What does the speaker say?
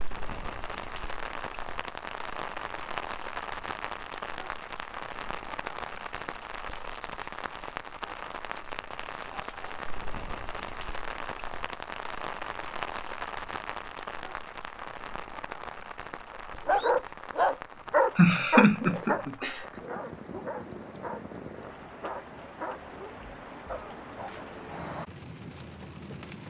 (no speech)